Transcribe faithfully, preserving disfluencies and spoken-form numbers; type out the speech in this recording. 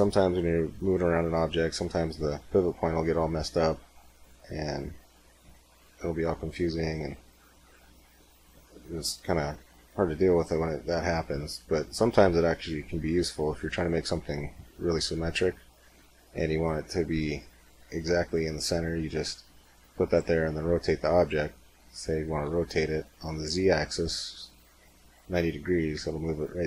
Sometimes when you're moving around an object, sometimes the pivot point will get all messed up and it'll be all confusing, and it's kind of hard to deal with it when it, that happens. But sometimes it actually can be useful if you're trying to make something really symmetric and you want it to be exactly in the center. You just put that there and then rotate the object. Say you want to rotate it on the Z-axis ninety degrees, it'll move it right